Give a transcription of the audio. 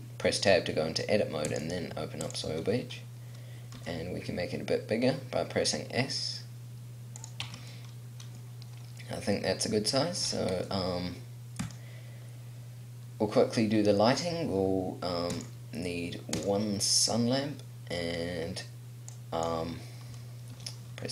press tab to go into edit mode and then open up Soil Beach. And we can make it a bit bigger by pressing S. I think that's a good size, so we'll quickly do the lighting. We'll need one sun lamp and